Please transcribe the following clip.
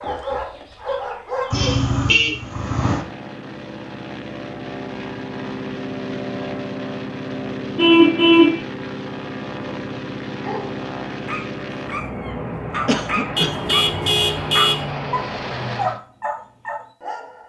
(no speech)